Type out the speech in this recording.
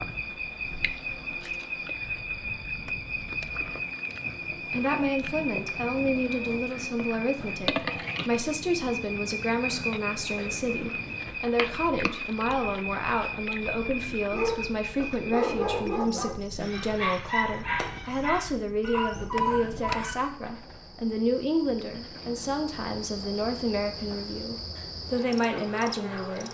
And at my employment, I only needed a little simple arithmetic. My sister's husband was a grammar school master in the city, and their cottage, a mile or more out among the open fields, was my frequent refuge from homesickness and the general clatter. I had also the reading of the Bibliotheca Sacra and the New Englander, and sometimes of the North American Review, though they might imagine they were